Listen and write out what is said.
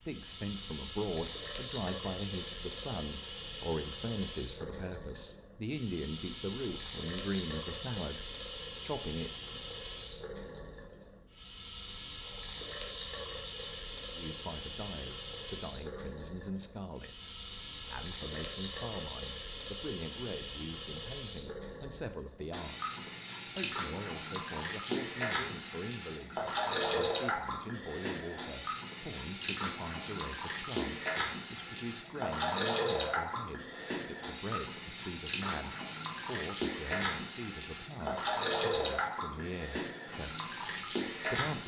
Pigs sent from abroad are dried by the heat of the sun, or in furnaces for the purpose. The Indians eat the root when green as a salad, chopping its used by the dyers for dyeing crimsons and scarlets, and for making carmine, the brilliant red used in painting, and several of the arts. Oatmeal also forms a wholesome drink for invalids, sweetened in boiling water. Corn signifies the work of plants, which produce grain and water from head, fit for bread, the seed of man, or the grain and seed of the plant, from the air. But after